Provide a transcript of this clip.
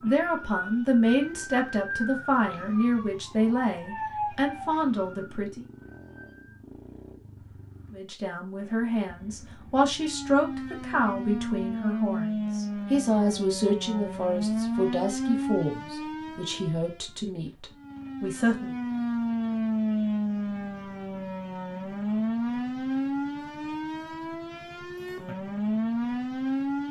Thereupon the maiden stepped up to the fire near which they lay, and fondled the pretty image down with her hands, while she stroked the cow between her horns. His eyes were searching the forests for dusky forms, which he hoped to meet. We certainly